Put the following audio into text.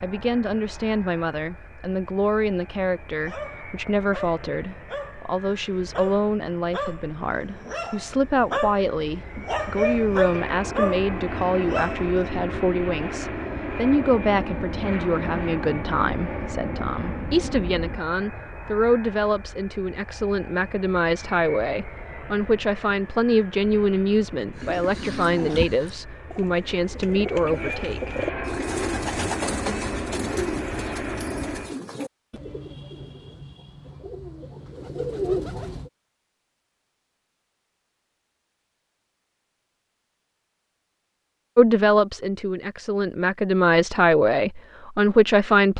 I began to understand my mother, and the glory in the character which never faltered, although she was alone and life had been hard. You slip out quietly, go to your room, ask a maid to call you after you have had 40 winks. Then you go back and pretend you are having a good time, said Tom. East of Yennekan, the road develops into an excellent macadamized highway, on which I find plenty of genuine amusement by electrifying the natives, whom I chance to meet or overtake. The road develops into an excellent macadamized highway, on which I find